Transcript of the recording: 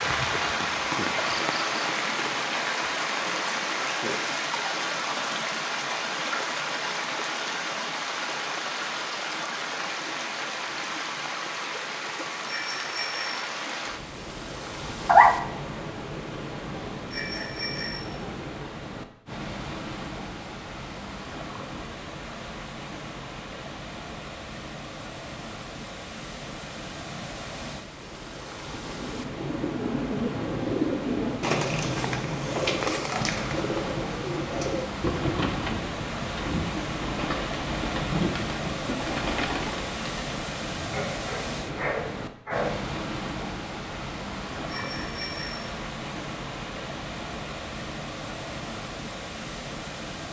(no speech)